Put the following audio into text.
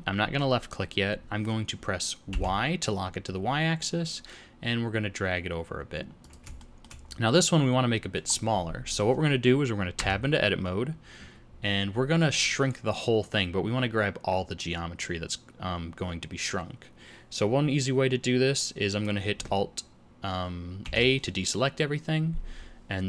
I'm not going to left click yet. I'm going to press Y to lock it to the Y axis, and we're going to drag it over a bit. Now this one we want to make a bit smaller. So what we're going to do is we're going to tab into edit mode, and we're going to shrink the whole thing, but we want to grab all the geometry that's going to be shrunk. So one easy way to do this is I'm going to hit Alt A to deselect everything, and